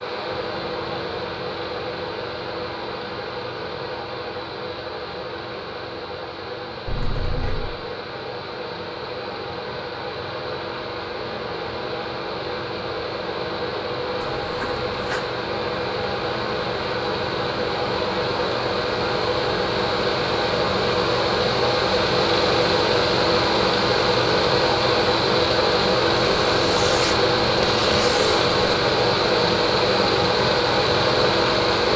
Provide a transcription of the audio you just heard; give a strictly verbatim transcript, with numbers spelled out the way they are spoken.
(no speech)